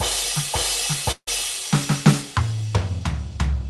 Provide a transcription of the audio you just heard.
(no speech)